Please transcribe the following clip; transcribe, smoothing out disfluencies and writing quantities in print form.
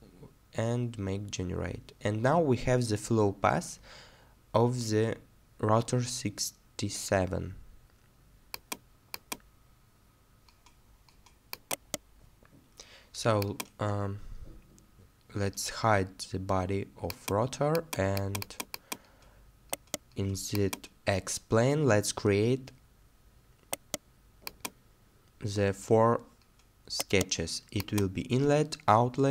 and make generate. And now we have the flow path of the router 67. So let's hide the body of router, and in the X plane let's create the 4 sketches. It will be inlet, outlet,